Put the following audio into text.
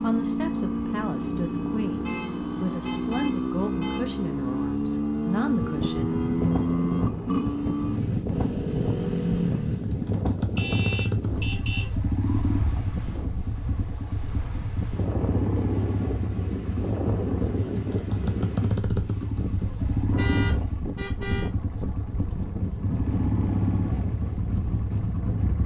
On the steps of the palace stood the queen, with a splendid golden cushion in her arms, and on the cushion